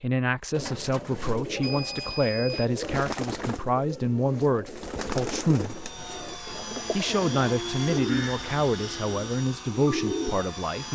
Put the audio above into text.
In an access of self-reproach, he once declared that his character was comprised in one word, poltroon. He showed neither timidity nor cowardice, however, in his devotion to the part of life